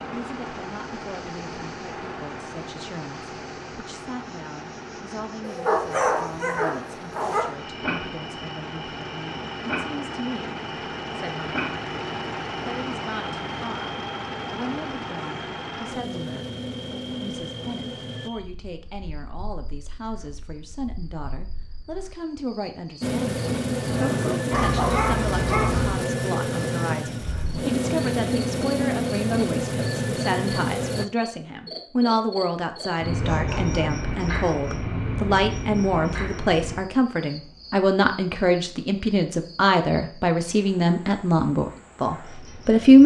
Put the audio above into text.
Elizabeth had not before believed in quite equal to such assurance, but she sat down, resolving with herself drawing limits in future to impudence or lady company. "It seems to me," said Monica, "that it has gone too far." When they were gone, he said to her, "Mrs. Bennet, before you take any or all of these houses for your son and daughter, let us come to a right understanding." Rose's attention stumbled up to the smallest blot on the horizon. He discovered that the exploiter of rainbow waistcoats, satin ties, was addressing him. "When all the world outside is dark and damp and cold, the light and warmth of the place are comforting. I will not encourage the impudence of either by receiving them at Longbourn. But if you